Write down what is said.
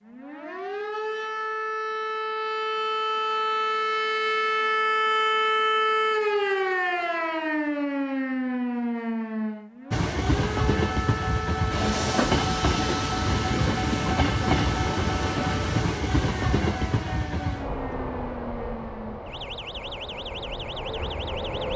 (no speech)